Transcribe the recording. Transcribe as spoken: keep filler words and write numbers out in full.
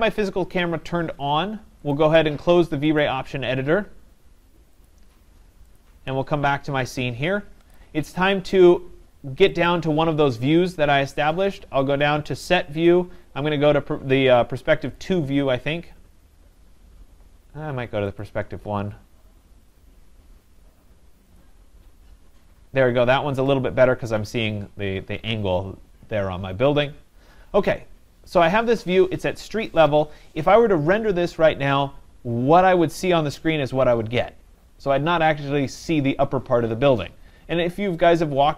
my physical camera turned on, we'll go ahead and close the V-Ray option editor. And we'll come back to my scene here. It's time to get down to one of those views that I established. I'll go down to Set View. I'm going to go to pr the uh, Perspective two view, I think. I might go to the Perspective one. There we go. That one's a little bit better because I'm seeing the, the angle there on my building. Okay, so I have this view. It's at street level. If I were to render this right now, what I would see on the screen is what I would get. So I'd not actually see the upper part of the building. And if you guys have walked